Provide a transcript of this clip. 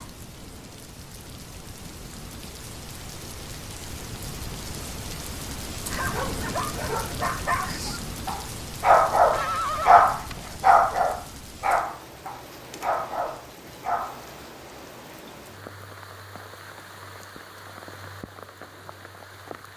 (no speech)